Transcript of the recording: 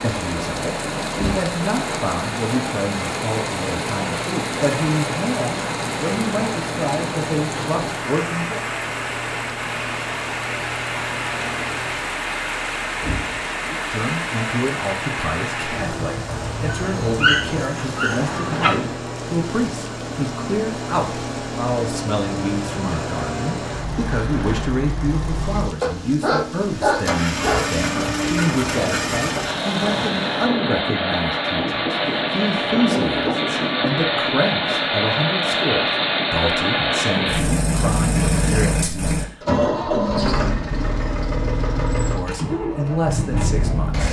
He has not found the return of the kind of food that he had when he went to try for his working book. Turned into an occupied Catholic and turned over the care of his domestic life to a priest who's cleared out all smelling weeds from our garden because we wish to raise beautiful flowers and useful herbs that he was satisfied and went to unrecognized teachers, the enthusiasts, and the cranks of 100 schools, Dalton and Samuel and crime and materialism. Of course, in less than 6 months,